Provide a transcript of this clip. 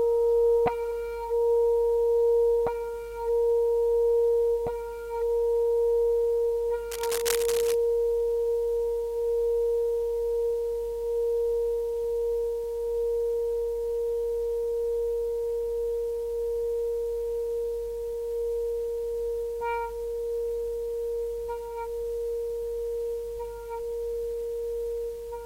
(no speech)